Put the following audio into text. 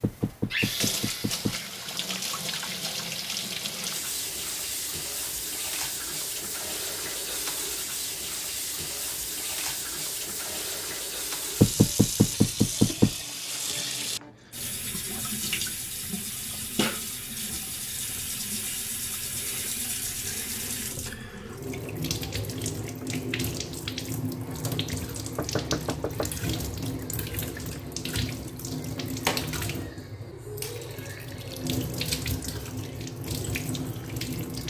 (no speech)